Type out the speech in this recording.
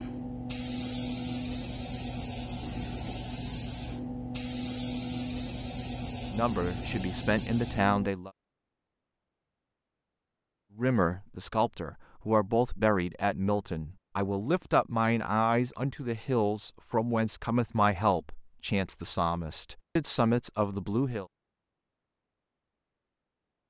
Number should be spent in the town they love. Rimmer, the sculptor, who are both buried at Milton. I will lift up mine eyes unto the hills, from whence cometh my help, chants the psalmist. Summits of the blue hill.